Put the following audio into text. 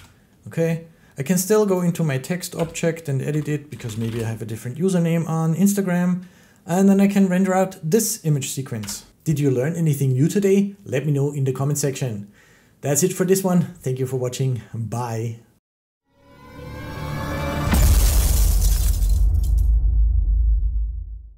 Okay, I can still go into my text object and edit it because maybe I have a different username on Instagram, and then I can render out this image sequence. Did you learn anything new today? Let me know in the comment section. That's it for this one. Thank you for watching. Bye.